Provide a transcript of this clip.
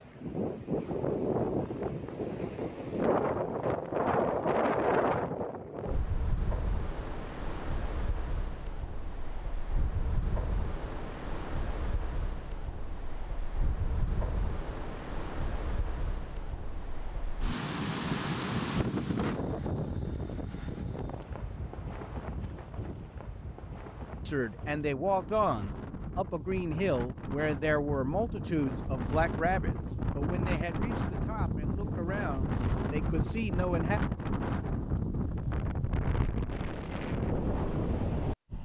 And they walked on up a green hill where there were multitudes of black rabbits. But when they had reached the top and looked around, they could see no inhabitant.